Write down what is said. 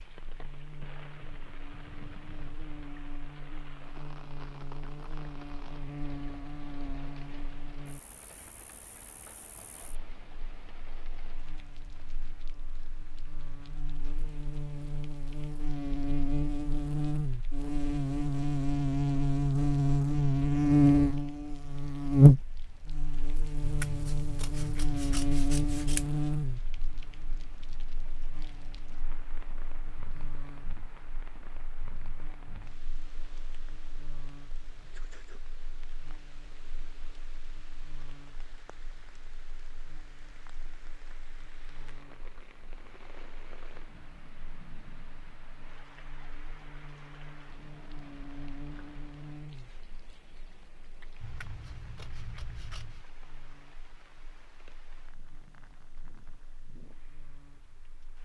(no speech)